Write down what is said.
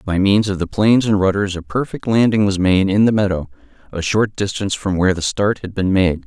By means of the planes and rudders, a perfect landing was made in the meadow, a short distance from where the start had been made.